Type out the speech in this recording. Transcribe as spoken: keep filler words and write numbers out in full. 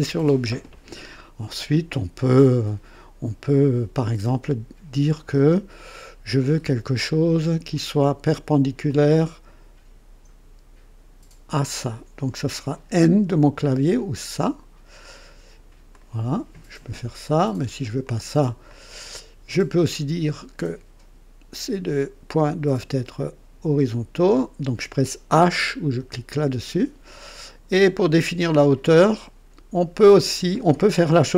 sur l'objet. Ensuite, on peut, on peut par exemple dire que je veux quelque chose qui soit perpendiculaire à ça. Donc ça sera N de mon clavier ou ça. Voilà, je peux faire ça, mais si je veux pas ça, je peux aussi dire que ces deux points doivent être horizontaux. Donc je presse H ou je clique là-dessus. Et pour définir la hauteur, on peut aussi, on peut faire la chose